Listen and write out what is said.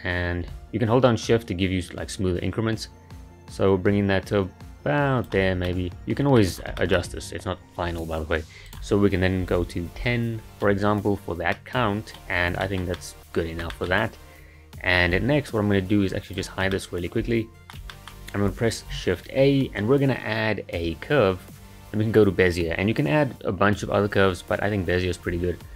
and you can hold down shift to give you like smoother increments. So bringing that to about there maybe. You can always adjust this, it's not final by the way. So we can then go to 10 for example for that count, and I think that's good enough for that. And next what I'm going to do is actually just hide this really quickly. I'm going to press Shift A, and we're going to add a curve, and we can go to Bezier, and you can add a bunch of other curves, but I think Bezier is pretty good.